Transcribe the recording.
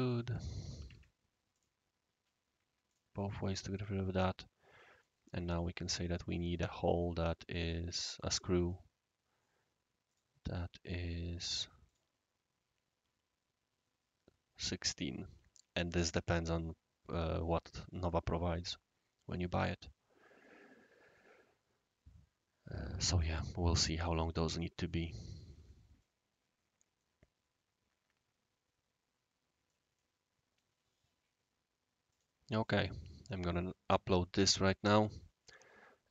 both ways to get rid of that. And now we can say that we need a hole that is a screw that is 16. And this depends on what Nova provides when you buy it. So yeah, we'll see how long those need to be. Okay, I'm gonna upload this right now,